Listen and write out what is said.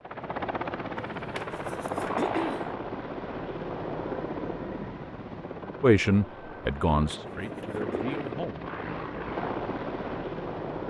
Had gone straight to their dream home.